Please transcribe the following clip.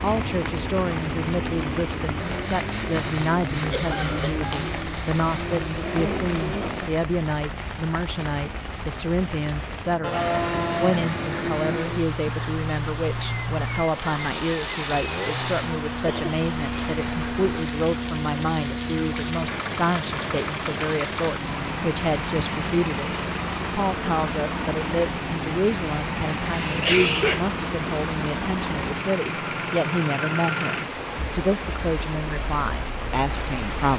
All church historians admit the existence of sects that deny the New Testament Jesus: the Gnostics, the Essenes, the Ebionites, the Marcionites, the Cerinthians, etc. One instance, however, he is able to remember, which, when it fell upon my ears, he writes, it struck me with such amazement that it completely drove from my mind a series of most astonishing statements of various sorts, which had just preceded it. Paul tells us that he lived in Jerusalem at a time when Jesus must have been holding the attention of the city, yet he never met him. To this the clergyman replies: Ascertain the problem.